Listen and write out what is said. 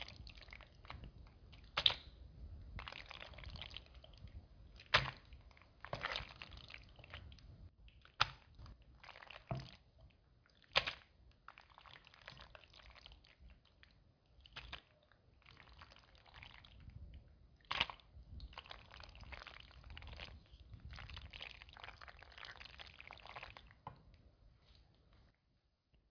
(no speech)